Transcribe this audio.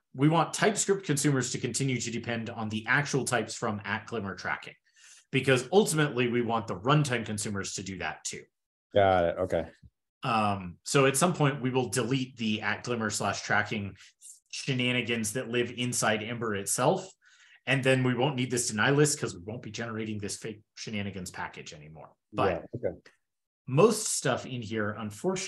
we want TypeScript consumers to continue to depend on the actual types from @Glimmer tracking, because ultimately we want the runtime consumers to do that too. Got it. Okay. So at some point we will delete the @Glimmer/tracking shenanigans that live inside Ember itself. And then we won't need this deny list because we won't be generating this fake shenanigans package anymore. But most stuff in here, unfortunately,